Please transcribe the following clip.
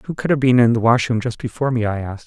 Who could have been in the washroom just before me, I asked.